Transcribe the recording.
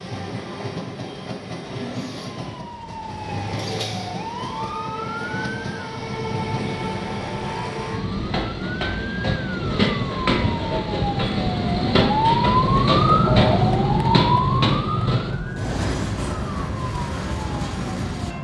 (no speech)